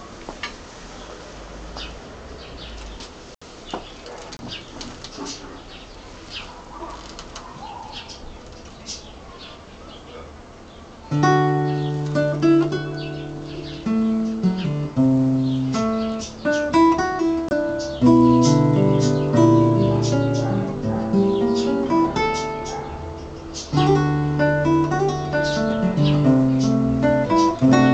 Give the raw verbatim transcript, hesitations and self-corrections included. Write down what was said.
(no speech)